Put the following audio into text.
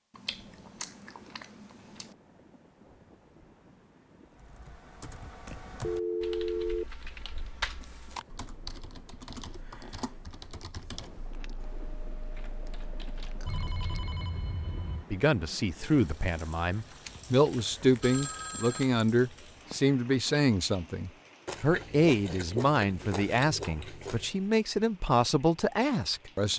Begun to see through the pantomime. Milt was stooping, looking under, seemed to be saying something. Her aid is mine for the asking, but she makes it impossible to ask.